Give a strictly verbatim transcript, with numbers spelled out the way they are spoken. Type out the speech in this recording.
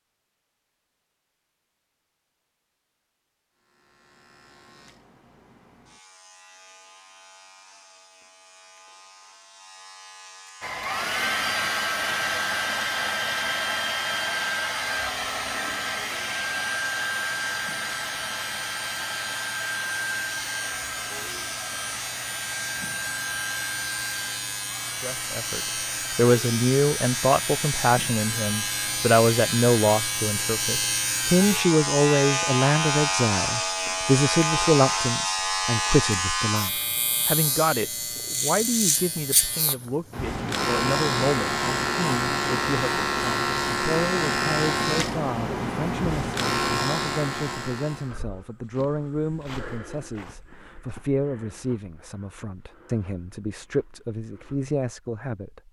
Effort. There was a new and thoughtful compassion in him that I was at no loss to interpret. Him she was always a land of exile, visited with reluctance and quitted with delight. Having got it, why do you give me the pain of looking at you for another moment and seeing what you have become? The tale was carried so far that the French minister did not venture to present himself at the drawing room of the princesses, for fear of receiving some affront, him to be stripped of his ecclesiastical habit